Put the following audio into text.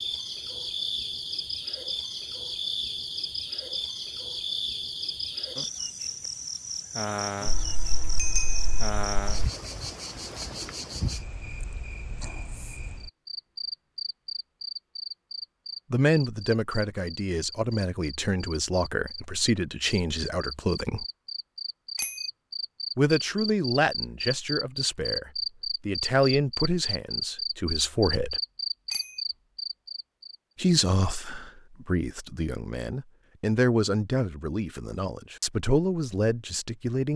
The man with the democratic ideas automatically turned to his locker and proceeded to change his outer clothing. With a truly Latin gesture of despair, the Italian put his hands to his forehead. "He's off," breathed the young man, and there was undoubted relief in the knowledge. Spatola was led, gesticulating